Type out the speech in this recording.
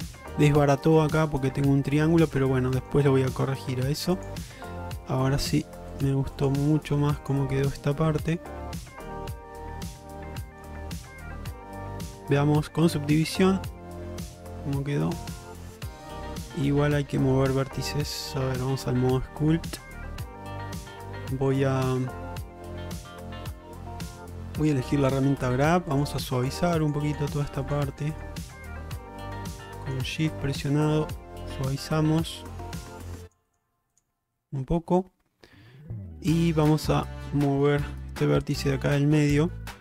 desbarató acá porque tengo un triángulo, pero bueno, después lo voy a corregir a eso. Ahora sí, me gustó mucho más cómo quedó esta parte. Veamos con subdivisión cómo quedó. Igual hay que mover vértices. A ver, vamos al modo Sculpt. Voy a elegir la herramienta Grab. Vamos a suavizar un poquito toda esta parte. Con Shift presionado suavizamos un poco. Y vamos a mover este vértice de acá del medio.